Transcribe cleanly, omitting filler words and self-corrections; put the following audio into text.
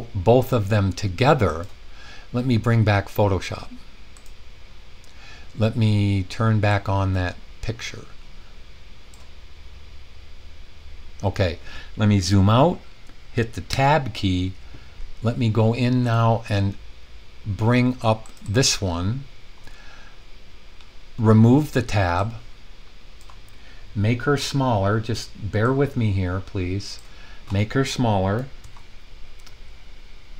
both of them together, let me bring back Photoshop. Let me turn back on that picture. Okay, let me zoom out, hit the tab key. Let me go in now and bring up this one. Remove the tab. Make her smaller. Just bear with me here, please. Make her smaller.